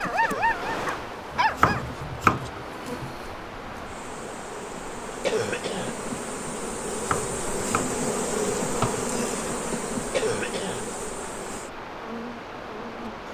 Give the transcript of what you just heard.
(no speech)